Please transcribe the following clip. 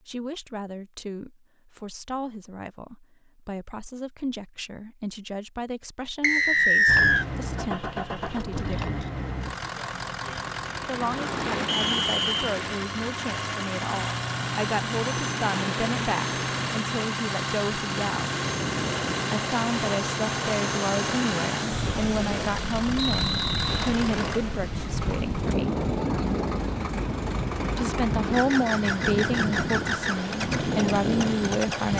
She wished rather to forestall his arrival by a process of conjecture, and to judge by the expression of her face, this attempt gave her plenty to give her. So long as he had me by the throat, there was no chance for me at all. I got hold of his thumb and bent it back until he let go with a yowl. I found that I slept there as well as anywhere, and when I got home in the morning, Tony had a good breakfast waiting for me. She spent the whole morning bathing and poulticing me, and rubbing me with on